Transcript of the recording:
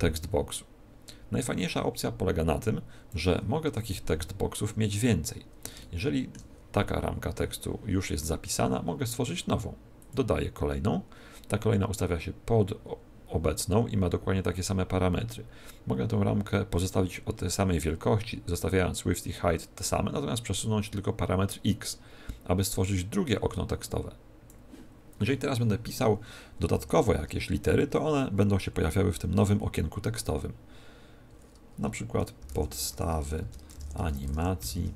textbox. Najfajniejsza opcja polega na tym, że mogę takich textboxów mieć więcej. Jeżeli taka ramka tekstu już jest zapisana, mogę stworzyć nową. Dodaję kolejną. Ta kolejna ustawia się pod obecną i ma dokładnie takie same parametry. Mogę tę ramkę pozostawić o tej samej wielkości, zostawiając width i height te same, natomiast przesunąć tylko parametr x, aby stworzyć drugie okno tekstowe. Jeżeli teraz będę pisał dodatkowo jakieś litery, to one będą się pojawiały w tym nowym okienku tekstowym. Na przykład podstawy animacji